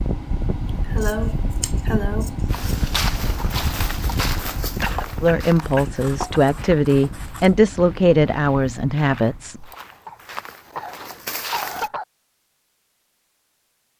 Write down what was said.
Hello? Hello? Impulses to activity and dislocated hours and habits.